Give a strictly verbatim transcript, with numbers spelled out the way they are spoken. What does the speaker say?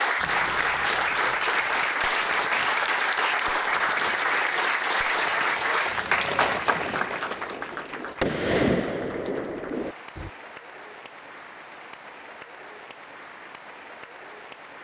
(no speech)